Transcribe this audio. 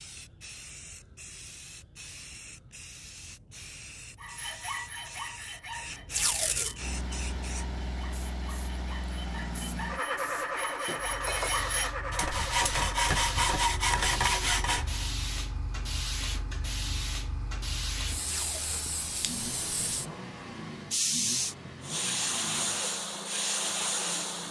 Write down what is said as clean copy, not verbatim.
(no speech)